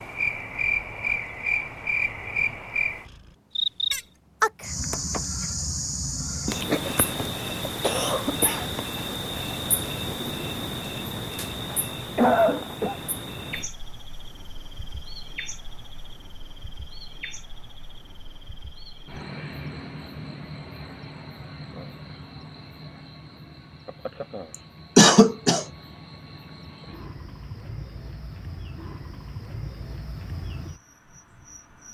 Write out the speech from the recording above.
(no speech)